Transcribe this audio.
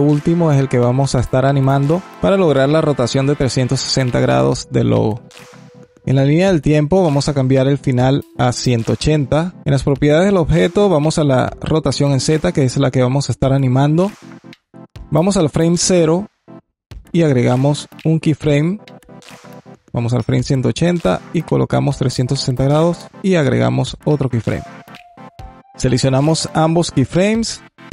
último es el que vamos a estar animando para lograr la rotación de 360 grados del logo. En la línea del tiempo vamos a cambiar el final a 180. En las propiedades del objeto vamos a la rotación en Z, que es la que vamos a estar animando. Vamos al frame 0 y agregamos un keyframe. Vamos al frame 180 y colocamos 360 grados y agregamos otro keyframe. Seleccionamos ambos keyframes